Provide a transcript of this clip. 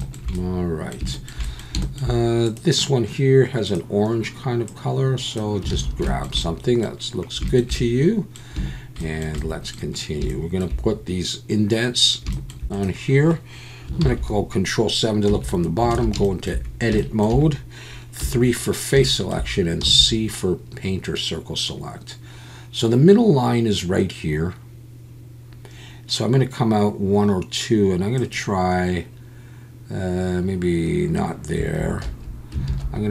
All right. This one here has an orange kind of color, so just grab something that looks good to you. And let's continue. We're going to put these indents on here. I'm going to go Control-7 to look from the bottom, go into Edit Mode, 3 for Face Selection, and C for Paint or Circle Select. So the middle line is right here. So I'm going to come out 1 or 2, and I'm going to try maybe not there.